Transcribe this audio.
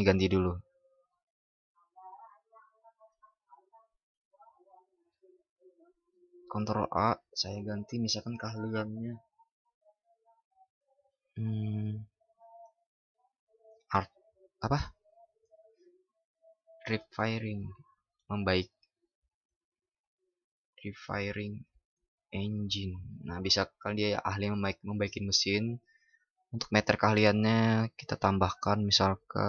Ganti dulu. Ctrl A, saya ganti misalkan keahliannya art apa? Refiring, membaik. Refiring engine. Nah, bisa kan dia ahli membaikin mesin. Untuk meter keahliannya kita tambahkan misalkan